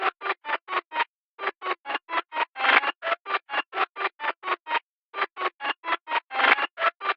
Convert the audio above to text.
(no speech)